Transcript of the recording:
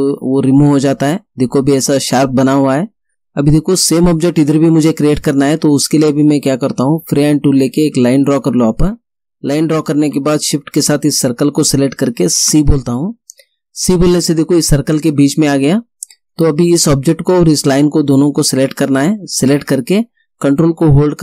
वो रिमूव हो जाता है। देखो भी ऐसा शार्प बना हुआ है। अभी देखो सेम ऑब्जेक्ट इधर भी मुझे क्रिएट करना है, तो उसके लिए भी मैं क्या करता हूँ, फ्री हैंड टूल लेके एक लाइन ड्रॉ कर लो आप। लाइन ड्रॉ करने के बाद शिफ्ट के साथ इस सर्कल को सिलेक्ट करके सी बोलता हूँ। सी बोलने से देखो इस सर्कल के बीच में आ गया। तो अभी इस ऑब्जेक्ट को और इस लाइन को दोनों को सिलेक्ट करना है। सिलेक्ट करके कंट्रोल को होल्ड